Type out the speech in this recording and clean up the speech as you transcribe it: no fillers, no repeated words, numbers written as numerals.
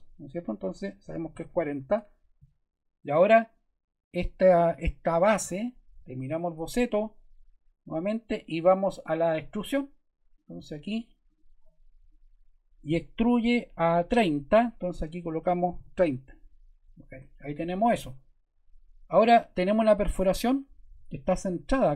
¿no es cierto? Entonces sabemos que es 40. Y ahora esta base, terminamos el boceto nuevamente y vamos a la extrusión. Entonces aquí, y extruye a 30, entonces aquí colocamos 30. Okay, ahí tenemos eso. Ahora tenemos la perforación que está centrada